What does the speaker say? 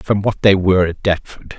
from what they were at Deptford.